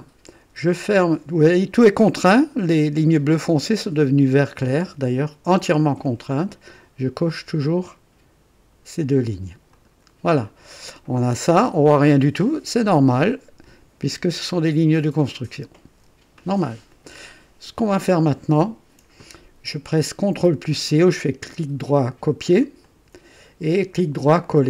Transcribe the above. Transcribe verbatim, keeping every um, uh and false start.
Je ferme, vous voyez, tout est contraint, les lignes bleues foncées sont devenues vert clair, d'ailleurs entièrement contraintes. Je coche toujours ces deux lignes. Voilà, on a ça, on voit rien du tout, c'est normal, puisque ce sont des lignes de construction. Normal. Ce qu'on va faire maintenant, je presse contrôle plus C, je fais clic droit, copier, et clic droit, coller.